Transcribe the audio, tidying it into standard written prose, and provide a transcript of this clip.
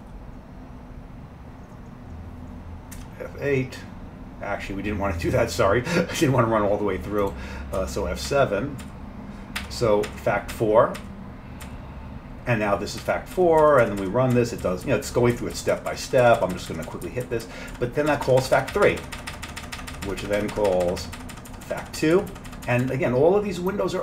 F8. Actually, we didn't want to do that, sorry. I didn't want to run all the way through. So F7. So fact 4. And now this is fact 4, and then we run this. It does, you know, it's going through it step by step. I'm just going to quickly hit this. But then that calls fact 3, which then calls fact 2. And again, all of these windows are